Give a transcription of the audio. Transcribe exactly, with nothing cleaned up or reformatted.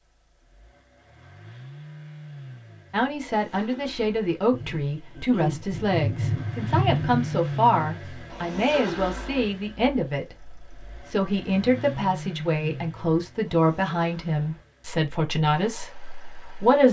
Down he sat under the shade of the oak tree to rest his legs. "Since I have come so far, I may as well see the end of it." So he entered the passage way and closed the door behind him. Said Fortunatus, "What is